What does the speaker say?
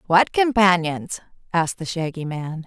"What companions?" asked the Shaggy Man.